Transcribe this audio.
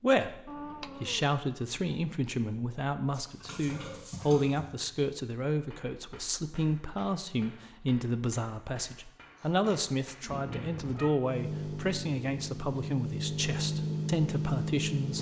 "Where?" he shouted to 3 infantrymen without muskets who, holding up the skirts of their overcoats, were slipping past him into the bizarre passage. Another smith tried to enter the doorway, pressing against the publican with his chest. Centre partitions